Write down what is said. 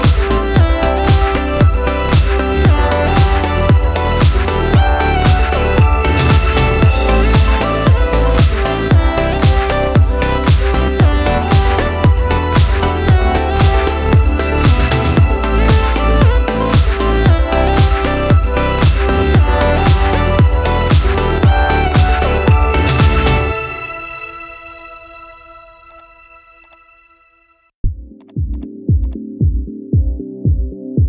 (no speech)